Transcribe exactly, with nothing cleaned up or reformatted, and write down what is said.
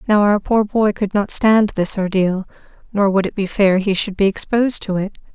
Now our poor boy could not stand this ordeal, nor would it be fair he should be exposed to it.